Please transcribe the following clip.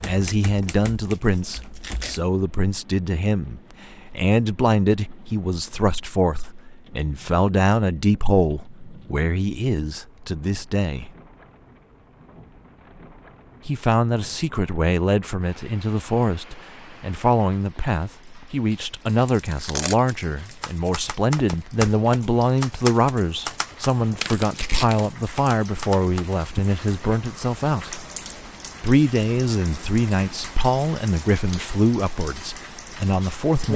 As he had done to the Prince, so the Prince did to him, and blinded he was thrust forth, and fell down a deep hole, where he is to this day. He found that a secret way led from it into the forest, and following the path he reached another castle, larger and more splendid than the one belonging to the robbers. Someone forgot to pile up the fire before we left, and it has burnt itself out. 3 days and 3 nights Paul and the Griffin flew upwards, and on the 4th